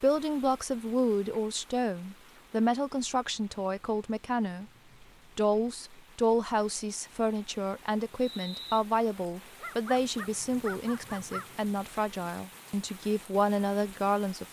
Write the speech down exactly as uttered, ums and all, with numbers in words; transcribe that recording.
Building blocks of wood or stone, the metal construction toy called Meccano. Dolls, doll houses, furniture and equipment are viable, but they should be simple, inexpensive and not fragile. And to give one another garlands of